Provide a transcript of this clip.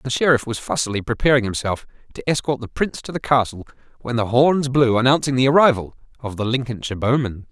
The sheriff was fussily preparing himself to escort the prince to the castle when the horns blew announcing the arrival of the Lincolnshire bowmen.